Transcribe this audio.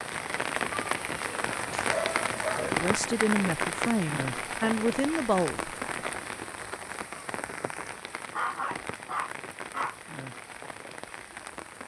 It rested in a metal frame, and within the bulb